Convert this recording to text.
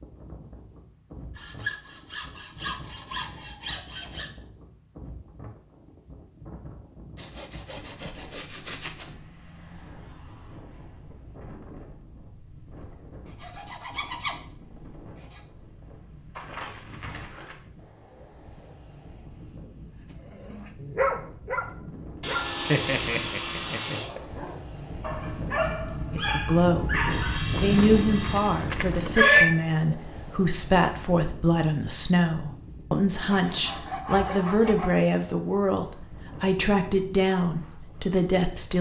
Is a blow. They knew him far for the fitful man who spat forth blood on the snow. Mountains hunch like the vertebrae of the world. I tracked it down to the death-still